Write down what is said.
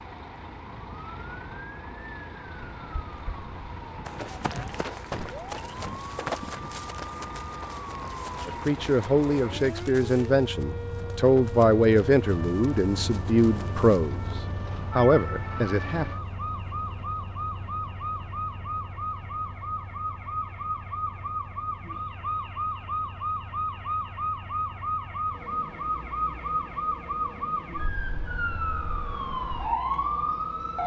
A creature wholly of Shakespeare's invention, told by way of interlude in subdued prose. However, as it happened,